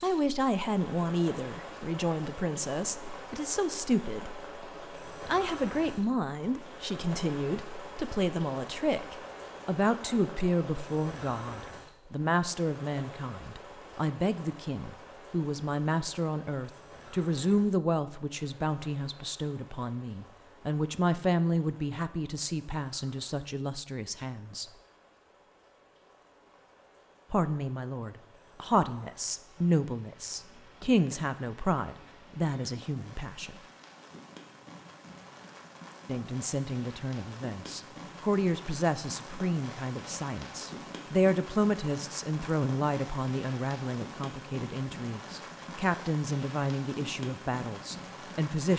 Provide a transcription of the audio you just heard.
"I wish I hadn't one either," rejoined the princess. "It is so stupid. I have a great mind," she continued, "to play them all a trick." "About to appear before God, the master of mankind, I beg the king, who was my master on earth, to resume the wealth which his bounty has bestowed upon me, and which my family would be happy to see pass into such illustrious hands." "Pardon me, my lord. Haughtiness, nobleness. Kings have no pride. That is a human passion." In scenting the turn of events, courtiers possess a supreme kind of science. They are diplomatists in throwing light upon the unraveling of complicated intrigues, captains in divining the issue of battles, and physicians